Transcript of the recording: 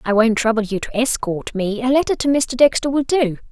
I won't trouble you to escort me. A letter to Mr. Dexter will do.